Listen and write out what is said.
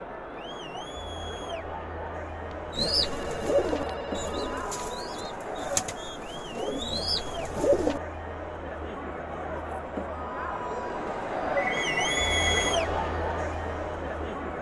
(no speech)